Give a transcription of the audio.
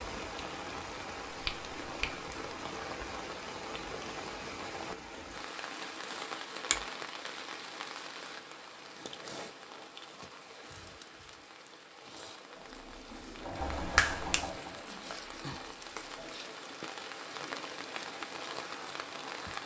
(no speech)